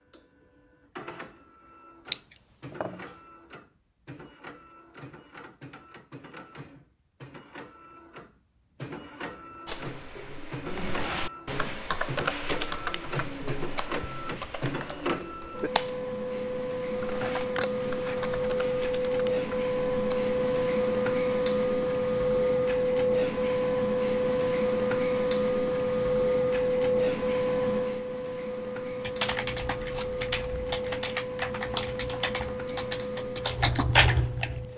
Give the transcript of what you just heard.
(no speech)